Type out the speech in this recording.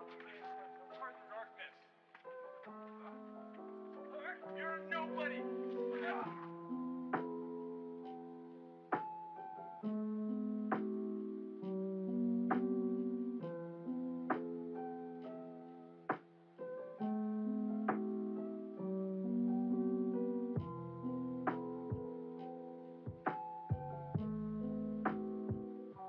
Darkness. You're nobody.